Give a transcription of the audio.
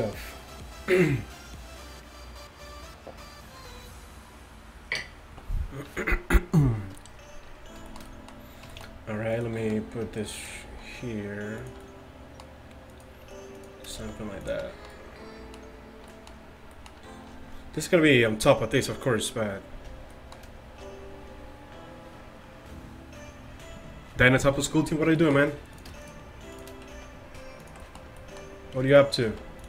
Alright, let me put this here. Something like that. This is gonna be on top of this, of course, but then it's up to School Team. What are you doing, man? What are you up to?